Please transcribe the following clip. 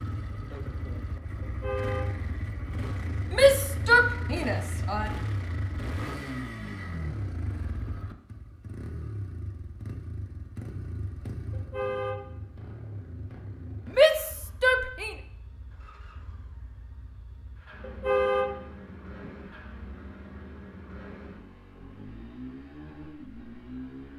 Mr. Penis on.